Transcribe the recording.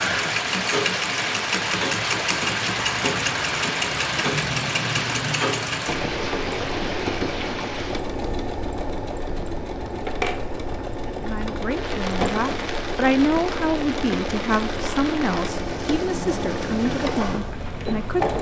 I'm grateful, Eva, but I know how it would be to have someone else, even a sister, come into the home, and I couldn't